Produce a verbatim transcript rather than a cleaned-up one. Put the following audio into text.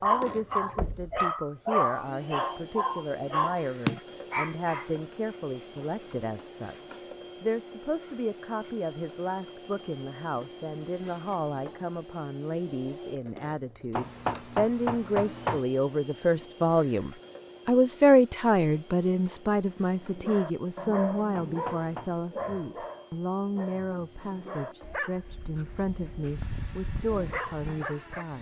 All the disinterested people here are his particular admirers and have been carefully selected as such. There's supposed to be a copy of his last book in the house, and in the hall I come upon ladies in attitudes, bending gracefully over the first volume. I was very tired, but in spite of my fatigue it was some while before I fell asleep. A long, narrow passage stretched in front of me, with doors upon either side.